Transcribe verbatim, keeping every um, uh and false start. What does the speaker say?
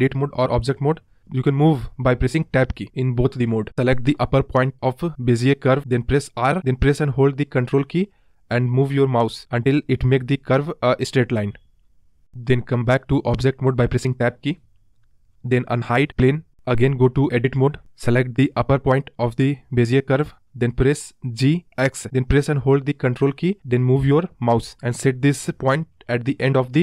date mode or object mode. You can move by pressing tab key in both the mode. Select the upper point of Bezier curve, then press R, then press and hold the control key and move your mouse until it make the curve a straight line. Then come back to object mode by pressing tab key. Then unhide plane. Again go to edit mode. Select the upper point of the Bezier curve. Then press G, X. Then press and hold the control key. Then move your mouse and set this point at the end of the